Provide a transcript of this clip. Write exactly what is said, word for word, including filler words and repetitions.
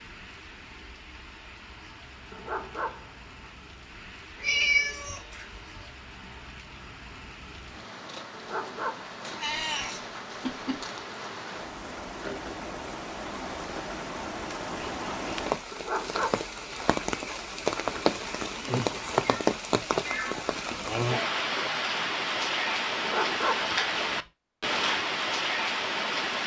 (no speech)